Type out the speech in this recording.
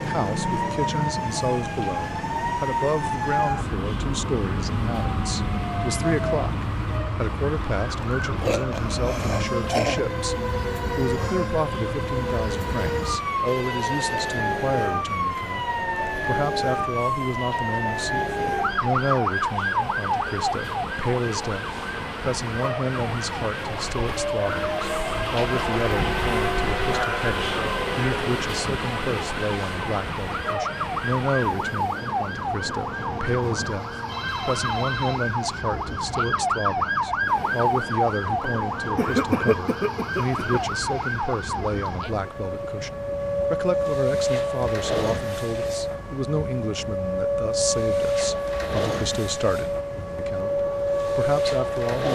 house with kitchens and cellars below had above the ground floor 2 stories and attics. It was 3 o'clock. At 1:15, a merchant presented himself to insure 2 ships. It was a clear profit of 15,000 francs. Oh, it is useless to inquire, returned the Count. Perhaps, after all, he was not the man you seek for. No, returned Monte Cristo, pale as death, pressing one hand on his heart to still its throbbings, while with the other he pointed to the crystal cover, beneath which a silken purse lay on a black velvet cushion. No, returned Monte Cristo, pale as death, pressing one hand on his heart to still its throbbings, while with the other he pointed to a crystal cover, beneath which a silken purse lay on a black velvet cushion. Recollect what our excellent father so often told us. It was no Englishman that thus saved us. Monte Cristo started. Perhaps, after all,